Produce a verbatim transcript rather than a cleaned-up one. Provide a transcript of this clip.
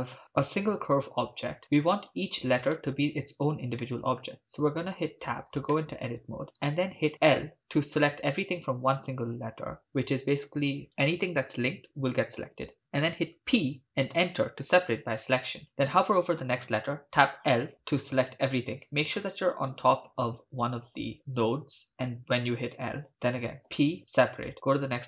a single curve object, we want each letter to be its own individual object. So we're going to hit tab to go into edit mode and then hit L to select everything from one single letter, which is basically anything that's linked will get selected. And then hit P and enter to separate by selection. Then hover over the next letter, tap L to select everything. Make sure that you're on top of one of the nodes, and when you hit L, then again P, separate, go to the next